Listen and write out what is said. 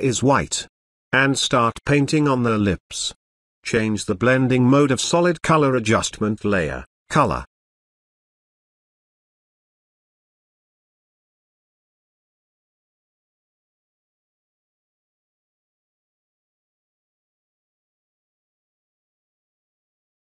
is white. And start painting on their lips. Change the blending mode of solid color adjustment layer, color.